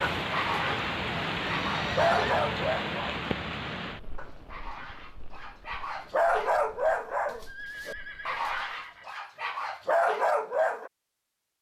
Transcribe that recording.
(no speech)